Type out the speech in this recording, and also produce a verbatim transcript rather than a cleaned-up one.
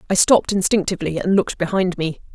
I stopped instinctively and looked behind me.